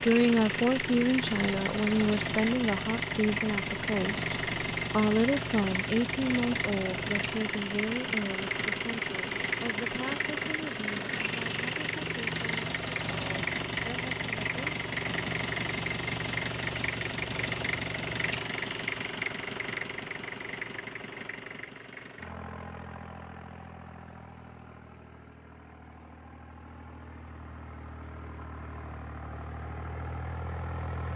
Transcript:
During our 4th year in China, when we were spending the hot season at the coast, our little son, 18 months old, was taken very ill with dysentery. As the past has been reviewed,